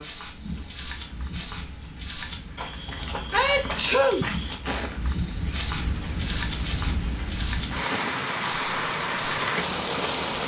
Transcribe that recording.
Achoo!